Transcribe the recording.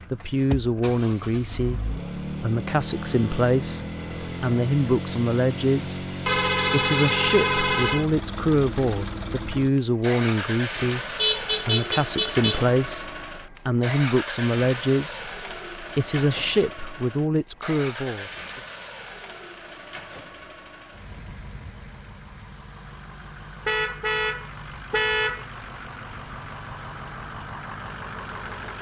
The pews are worn and greasy, and the cassocks in place, and the hymn books on the ledges. It is a ship with all its crew aboard. The pews are worn and greasy, and the cassocks in place, and the hymn books on the ledges. It is a ship with all its crew aboard.